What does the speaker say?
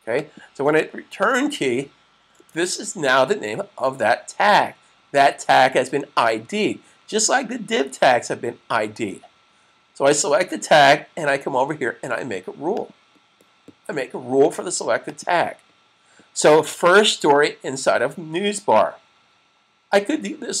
Okay, so when I return key, this is now the name of that tag. That tag has been ID'd, just like the div tags have been ID'd. So I select the tag, and I come over here, and I make a rule. I make a rule for the selected tag. So first story inside of news bar. I could do this